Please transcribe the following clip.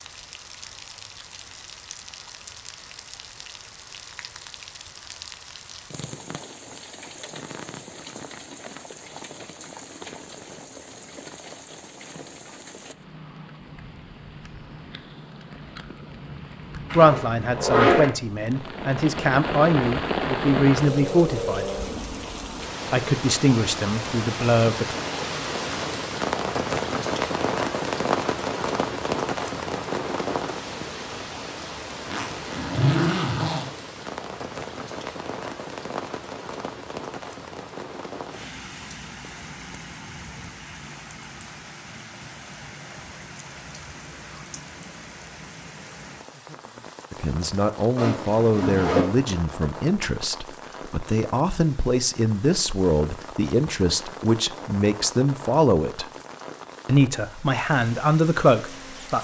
Grantline had some 20 men, and his camp, I knew, would be reasonably fortified. I could distinguish them through the blur of the not only follow their religion from interest, but they often place in this world the interest which makes them follow it. Anita, my hand under the cloak, but